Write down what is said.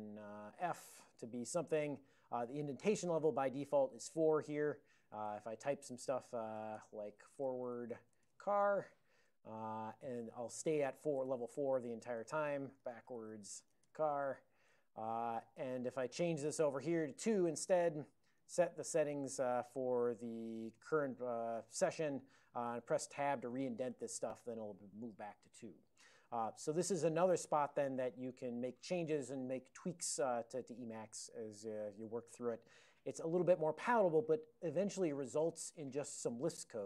F to be something. The indentation level by default is 4 here. If I type some stuff like forward car, and I'll stay at level 4 the entire time, backwards car. And if I change this over here to 2 instead, set the settings for the current session, and press tab to re-indent this stuff, then it'll move back to 2. So this is another spot then that you can make changes and make tweaks to Emacs as you work through it. It's a little bit more palatable, but eventually results in just some Lisp code.